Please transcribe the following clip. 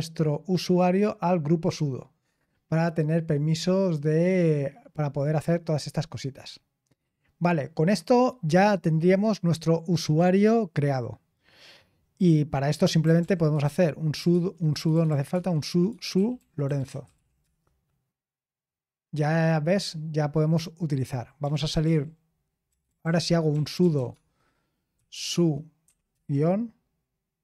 nuestro usuario al grupo sudo para tener permisos para poder hacer todas estas cositas. Vale, con esto ya tendríamos nuestro usuario creado. Y para esto simplemente podemos hacer un sudo, no hace falta, un su Lorenzo. Ya ves, ya podemos utilizar. Vamos a salir, ahora si hago un sudo su guión,